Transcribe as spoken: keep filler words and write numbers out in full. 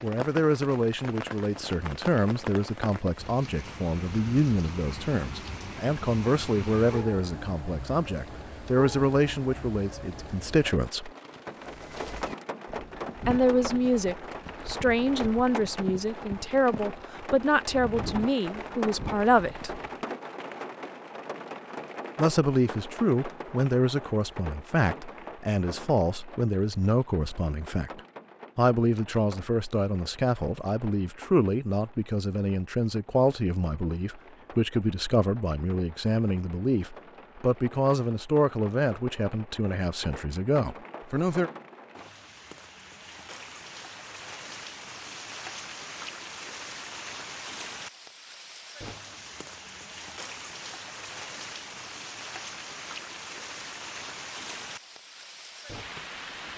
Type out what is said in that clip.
Wherever there is a relation which relates certain terms, there is a complex object formed of the union of those terms. And conversely, wherever there is a complex object, there is a relation which relates its constituents. And there was music, strange and wondrous music, and terrible, but not terrible to me, who was part of it. Thus a belief is true when there is a corresponding fact, and is false when there is no corresponding fact. I believe that Charles the First died on the scaffold. I believe truly, not because of any intrinsic quality of my belief, which could be discovered by merely examining the belief, but because of an historical event which happened two and a half centuries ago. For no very